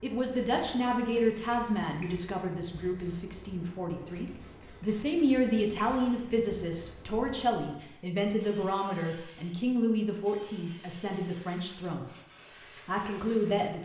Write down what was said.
It was the Dutch navigator Tasman who discovered this group in 1643. The same year, the Italian physicist Torricelli invented the barometer, and King Louis XIV ascended the French throne. I conclude that the